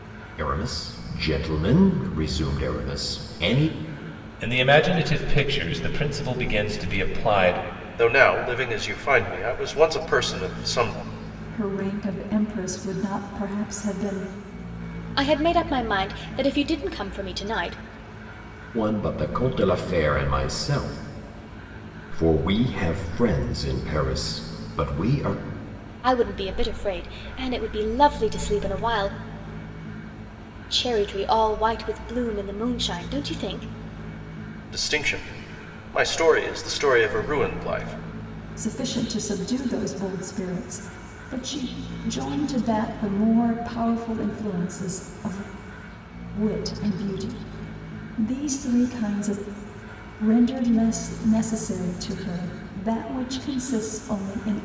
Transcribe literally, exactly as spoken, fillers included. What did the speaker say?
Aramis. Gentlemen, resumed Aramis, any... In the imaginative pictures, the principle begins to be applied. Though now, living as you find me, I was once a person of some... Her rank of Empress would not perhaps have been... I had made up my mind that if you didn't come for me tonight... One but the Comte de la Fère and myself. For we have friends in Paris, but we are... I wouldn't be a bit afraid, and it would be lovely to sleep in a wild... cherry tree all white with bloom in the moonshine, don't you think? Distinction. My story is the story of a ruined life. Sufficient to subdue those bold spirits, but she joined to that the more powerful influences of wit and beauty. These three kinds of rendered less necessary to her that which consists only in